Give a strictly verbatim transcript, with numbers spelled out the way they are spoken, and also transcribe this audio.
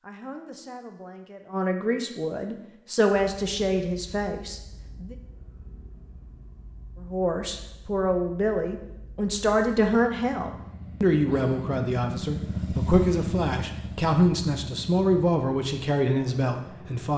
I hung the saddle blanket on a greasewood so as to shade his face. The horse, poor old Billy, and started to hunt help. "Surrender, you rebel," cried the officer. But quick as a flash, Calhoun snatched a small revolver which he carried in his belt and fired.